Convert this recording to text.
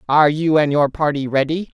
Are you and your party ready?